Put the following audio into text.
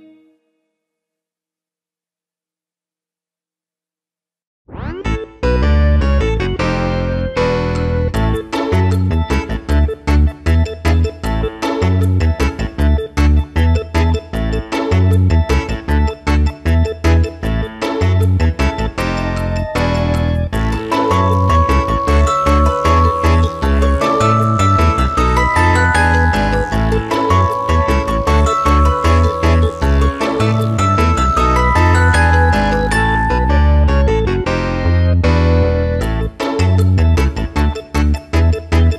(no speech)